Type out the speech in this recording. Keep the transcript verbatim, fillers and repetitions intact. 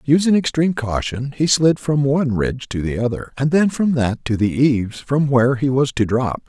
Using extreme caution, he slid from one ridge to the other, and then from that to the eaves from where he was to drop.